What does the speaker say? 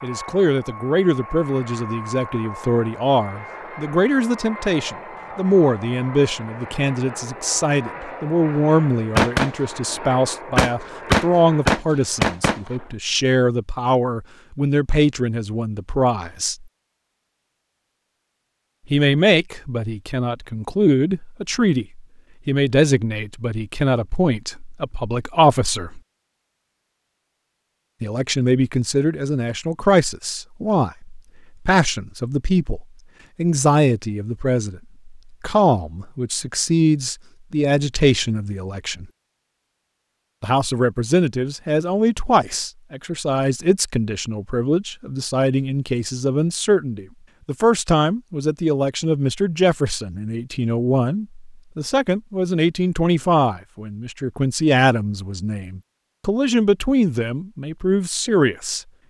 It is clear that the greater the privileges of the executive authority are, the greater is the temptation. The more the ambition of the candidates is excited, the more warmly are their interests espoused by a throng of partisans who hope to share the power when their patron has won the prize. He may make, but he cannot conclude, a treaty. He may designate, but he cannot appoint, a public officer. The election may be considered as a national crisis. Why? Passions of the people, anxiety of the president, calm which succeeds the agitation of the election. The House of Representatives has only twice exercised its conditional privilege of deciding in cases of uncertainty. The first time was at the election of Mr. Jefferson in 1801. The second was in 1825, when Mr. Quincy Adams was named. Collision between them may prove serious.